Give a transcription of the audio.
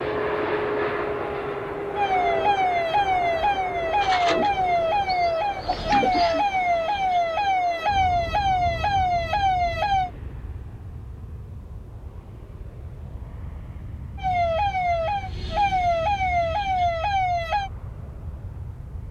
(no speech)